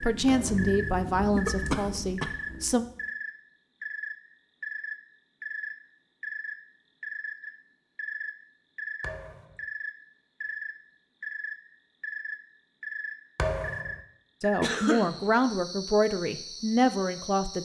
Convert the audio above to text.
Perchance indeed by violence of palsy, some more groundwork or broidery, never in cloth the